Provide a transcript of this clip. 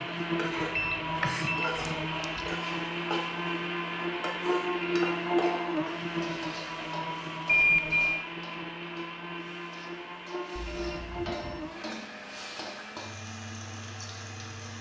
(no speech)